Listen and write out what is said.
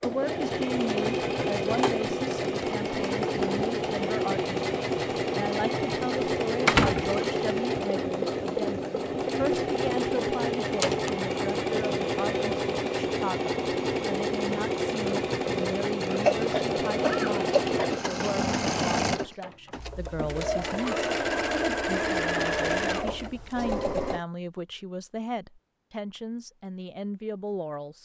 The work is being used as one basis of a campaign for the new Denver Art Museum, and I'd like to tell the story of how George W. Eggers of Denver first began to apply the book when the director of the Art Institute Chicago said that he had not seen a nearly university-titled model for work of that abstraction. The girl was his niece. He said wisely that he should be kind to the family of which he was the head. Tensions and the enviable laurels.